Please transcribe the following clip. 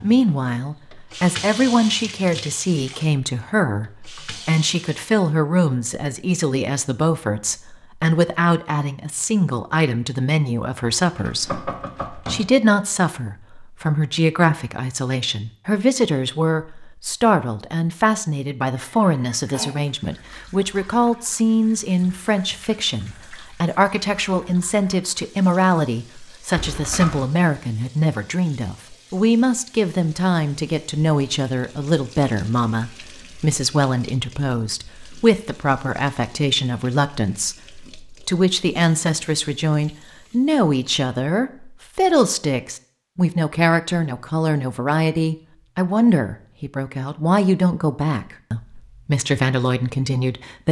Meanwhile, as everyone she cared to see came to her, and she could fill her rooms as easily as the Beauforts, and without adding a single item to the menu of her suppers, she did not suffer from her geographic isolation. Her visitors were startled and fascinated by the foreignness of this arrangement, which recalled scenes in French fiction, and architectural incentives to immorality such as the simple American had never dreamed of. "We must give them time to get to know each other a little better, Mamma," Mrs. Welland interposed, with the proper affectation of reluctance, to which the ancestress rejoined, "Know each other? Fiddlesticks! We've no character, no color, no variety. I wonder," he broke out, "why you don't go back." Mr. van der Luyden continued,